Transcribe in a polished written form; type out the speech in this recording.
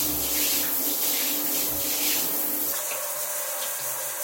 (no speech)